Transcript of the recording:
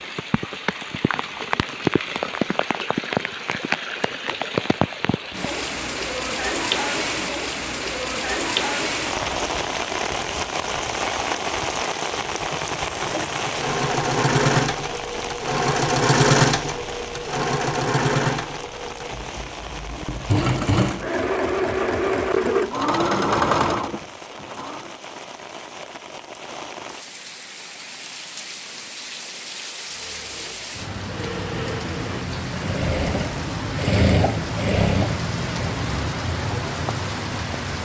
(no speech)